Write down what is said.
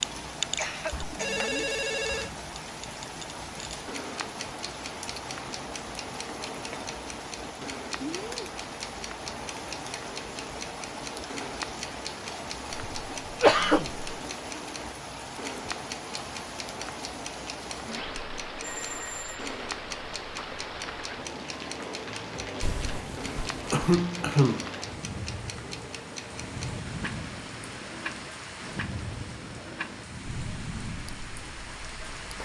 (no speech)